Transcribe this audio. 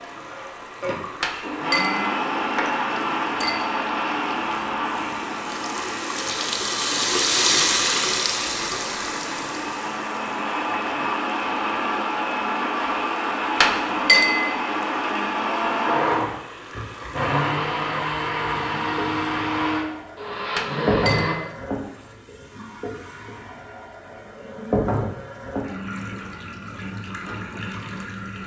(no speech)